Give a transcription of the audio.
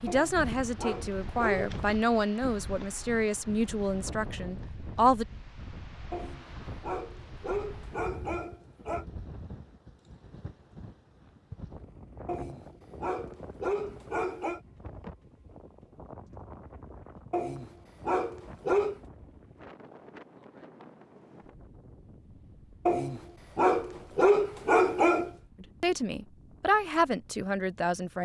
He does not hesitate to acquire, by no one knows what mysterious mutual instruction, all the say to me, but I haven't 200,000 francs.